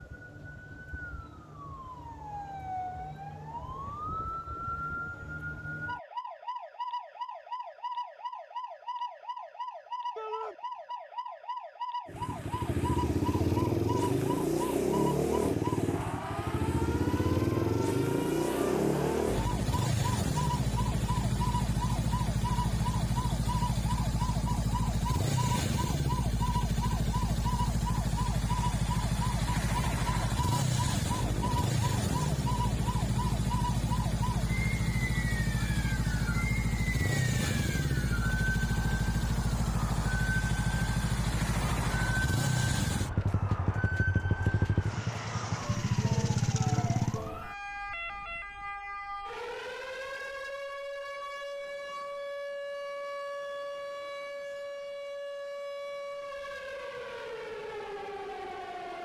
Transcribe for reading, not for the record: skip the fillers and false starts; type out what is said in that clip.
(no speech)